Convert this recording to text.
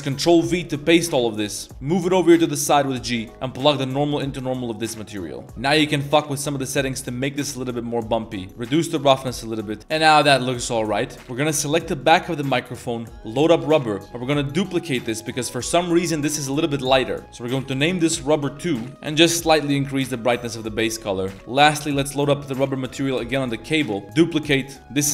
Control V to paste all of this. Move it over here to the side with G and plug the normal into normal of this material. Now you can fuck with some of the settings to make this a little bit more bumpy. Reduce the roughness a little bit. And now that looks alright. We're gonna select the back of the microphone, load up rubber, and we're gonna duplicate this because for some reason this is a little bit lighter. So we're going to name this rubber 2 and just slightly increase the brightness of the base color. Lastly, let's load up the rubber material again on the cable. Duplicate. This